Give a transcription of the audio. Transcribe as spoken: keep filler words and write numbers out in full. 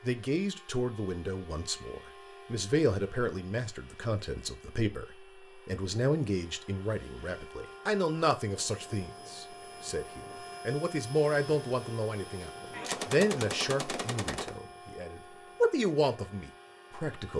They gazed toward the window once more. Miss Vale had apparently mastered the contents of the paper, and was now engaged in writing rapidly. "I know nothing of such things," said he, "and what is more, I don't want to know anything of them." Then, in a sharp, angry tone, he added, "What do you want of me?" Practical